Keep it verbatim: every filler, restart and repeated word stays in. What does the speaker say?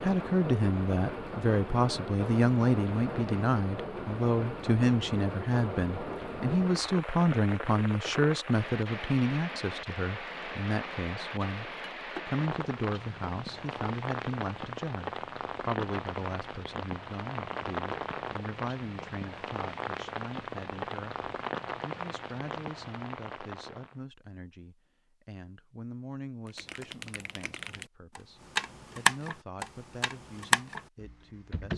It had occurred to him that, very possibly, the young lady might be denied, although to him she never had been, and he was still pondering upon the surest method of obtaining access to her in that case when, coming to the door of the house, he found it had been left ajar, probably by the last person who had gone out, who, in reviving the train of thought which night had interrupted, Nicholas gradually summoned up his utmost energy, and, when the morning was sufficiently advanced for his purpose, had no thought but that of using it to the best